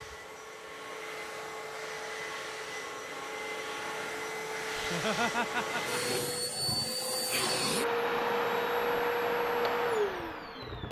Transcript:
(no speech)